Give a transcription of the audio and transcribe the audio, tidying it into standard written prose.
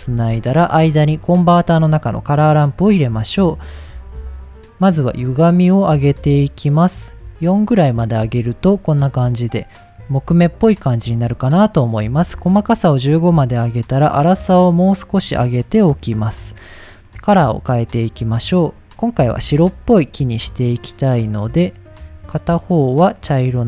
繋いだら間にコンバーターの中のカラーランプを入れましょう。まずは歪みを上げていきます。4ぐらいまで上げるとこんな感じで木目っぽい感じになるかなと思います。細かさを15まで上げたら粗さをもう少し上げておきます。カラーを変えていきましょう。今回は白っぽい木にしていきたいので、片方は茶色